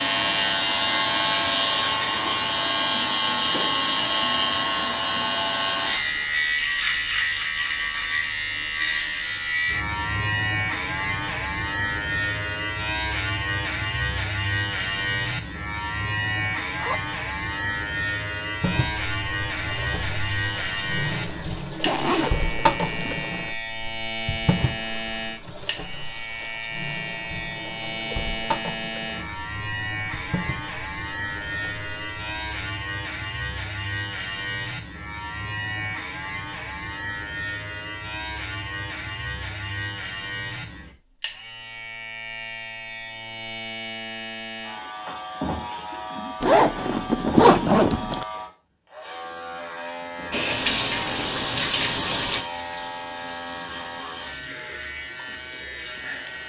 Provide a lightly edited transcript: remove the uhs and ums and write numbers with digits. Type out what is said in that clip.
(no speech)